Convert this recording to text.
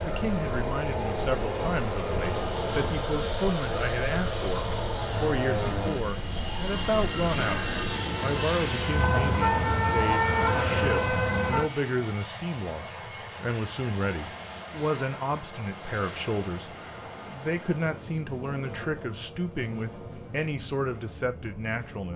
The king had reminded me several times of late that the postponement I had asked for, 4 years before, had about run out. I borrowed the king's navy, a ship no bigger than a steam launch, and was soon ready. It was an obstinate pair of shoulders. They could not seem to learn the trick of stooping with any sort of deceptive naturalness.